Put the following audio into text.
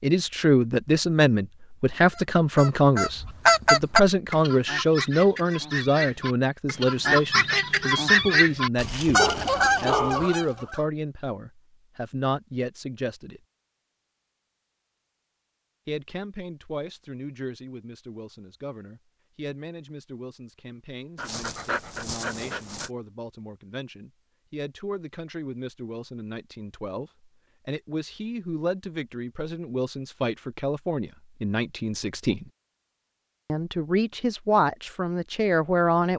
It is true that this amendment would have to come from Congress, but the present Congress shows no earnest desire to enact this legislation for the simple reason that you, as the leader of the party in power, have not yet suggested it. He had campaigned twice through New Jersey with Mr. Wilson as governor. He had managed Mr. Wilson's campaigns in many states for the nomination before the Baltimore Convention. He had toured the country with Mr. Wilson in 1912, and it was he who led to victory President Wilson's fight for California in 1916. And to reach his watch from the chair whereon it